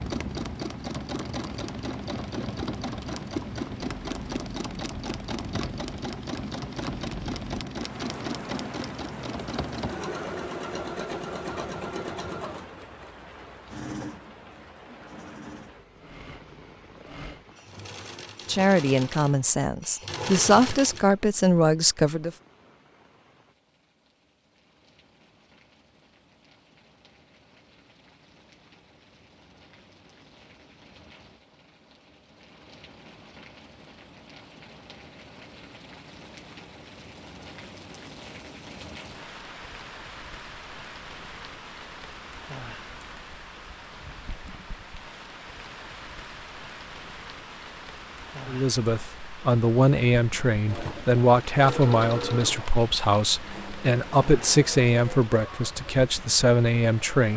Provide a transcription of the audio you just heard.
Charity and common sense. The softest carpets and rugs cover the Elizabeth on the 1 a.m. train, then walked half a mile to Mr. Pope's house, and up at 6 a.m. for breakfast to catch the 7 a.m. train.